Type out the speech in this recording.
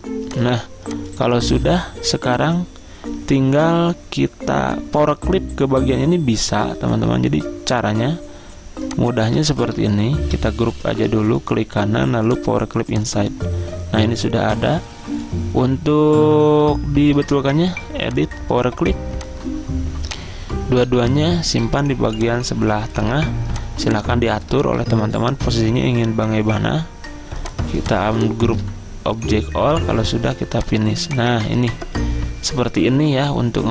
Nah, kalau sudah, sekarang tinggal kita power clip ke bagian ini bisa, teman-teman. Jadi caranya mudahnya seperti ini. Kita grup aja dulu, klik kanan lalu power clip inside. Nah, ini sudah ada. Untuk dibetulkannya, edit power clip. Dua-duanya simpan di bagian sebelah tengah. Silahkan diatur oleh teman-teman posisinya ingin bagaimana. Kita grup object all, kalau sudah kita finish. Nah, ini seperti ini ya untuk